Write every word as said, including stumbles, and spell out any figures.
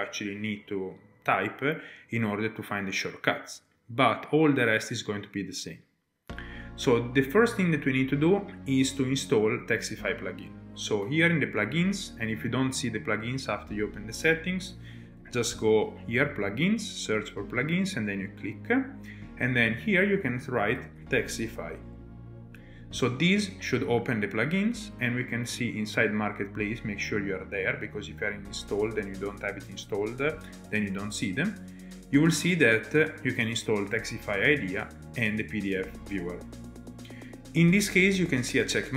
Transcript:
actually need to type in order to find the shortcuts, but all the rest is going to be the same. So the first thing that we need to do is to install Textify plugin. So here in the plugins, and if you don't see the plugins after you open the settings, just go here, plugins, search for plugins, and then you click, and then here you can write Textify. So these should open the plugins, and we can see inside Marketplace, make sure you are there, because if you are installed and you don't have it installed, then you don't see them. You will see that you can install Textify IDEA and the P D F viewer. In this case, you can see a check